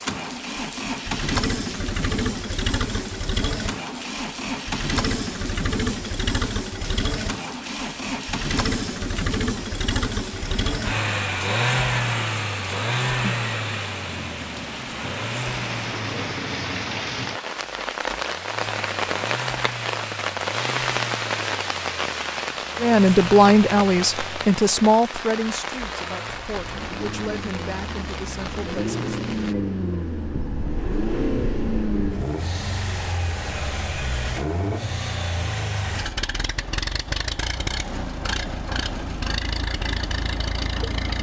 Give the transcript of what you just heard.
Ran into blind alleys, into small threading streets about the port, which led him back into the central places.